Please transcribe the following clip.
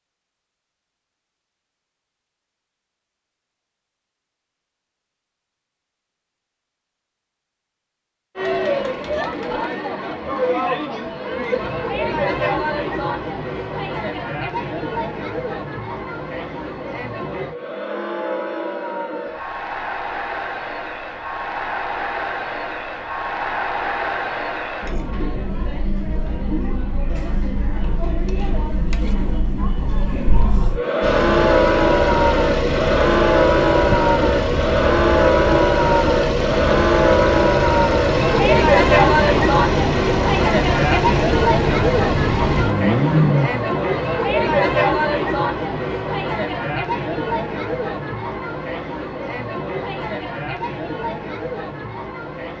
(no speech)